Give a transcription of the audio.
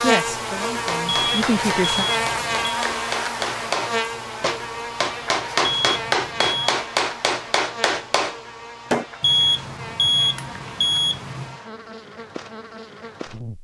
Yes, for one thing, you can keep your shot.